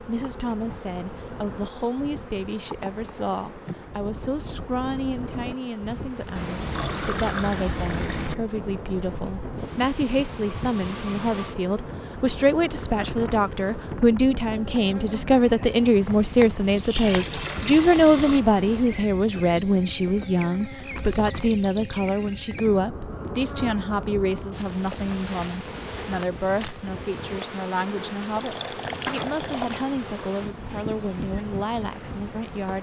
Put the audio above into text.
Mrs. Thomas said I was the homeliest baby she ever saw. I was so scrawny and tiny and nothing but iron, but that Mother thought I was perfectly beautiful. Matthew, hastily summoned from the harvest field, was straightway dispatched for the doctor, who in due time came to discover that the injury was more serious than they had supposed. Did you ever know of anybody whose hair was red when she was young, but got to be another color when she grew up? These two unhappy races have nothing in common. Neither birth, nor features, nor language, nor habit. Kate must have had honeysuckle over the parlor window and lilacs in the front yard,